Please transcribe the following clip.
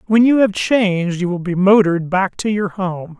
When you have changed, you will be motored back to your home.